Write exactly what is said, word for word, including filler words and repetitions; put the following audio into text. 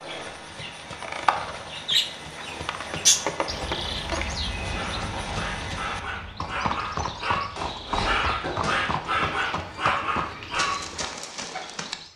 (no speech)